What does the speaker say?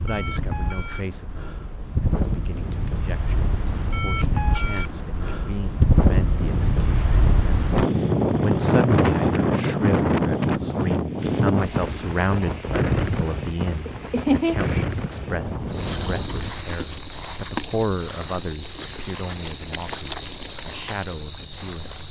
but I discovered no trace of her, and was beginning to conjecture that some unfortunate chance had intervened to prevent the execution of his menaces, when suddenly I heard a shrill and dreadful scream, and found myself surrounded by the people of the inn. My countenance expressed breathless terror, but the horror of others appeared only as a mockery, a shadow of the feeling.